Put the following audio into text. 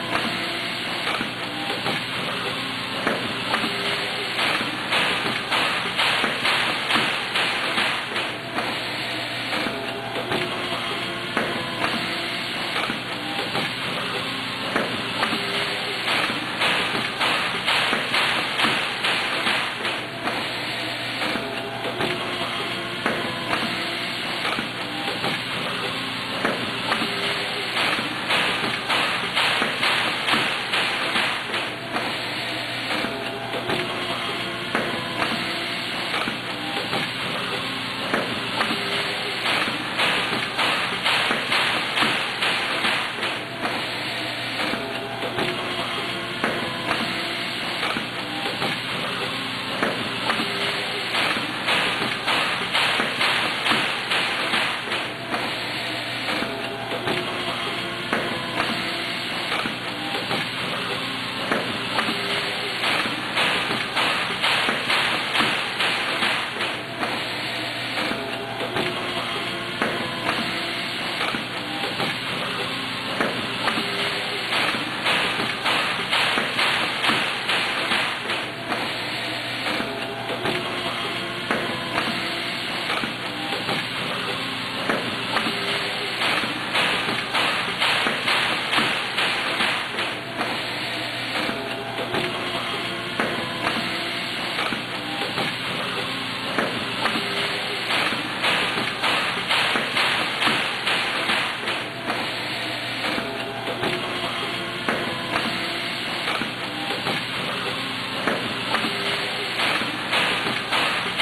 (no speech)